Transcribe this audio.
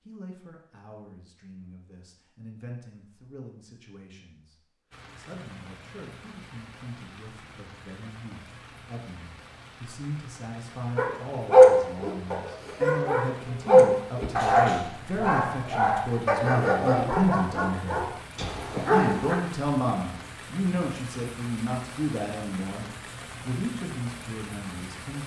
He lay for hours dreaming of this and inventing thrilling situations. Suddenly, at church, he became acquainted with the very youth, Edmund, who seemed to satisfy all of his longings. And Lord had continued up to the age, very affectionate toward his mother and dependent on her. "I am going to tell Mama. You know she said for you not to do that anymore." With each of these poor memories